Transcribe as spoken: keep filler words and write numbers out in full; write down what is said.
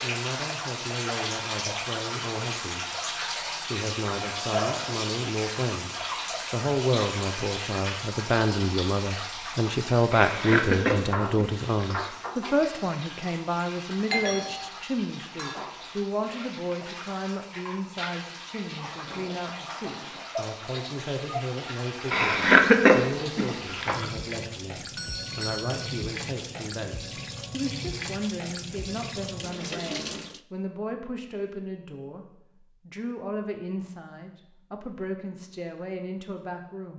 My mother has no longer either throne or husband. She has neither son, money, nor friends. The whole world, my poor child, has abandoned your mother." And she fell back weeping into her daughter's arms. The first one who came by was a middle-aged chimney sweep who wanted the boy to climb up the insides of chimneys and clean out the soot. "I have concentrated here at Knowsley Court all the resources that you have left to me, and I write to you in haste from thence." He was just wondering if he had not better run away, when the boy pushed open a door, drew Oliver inside, up a broken stairway, and into a back room.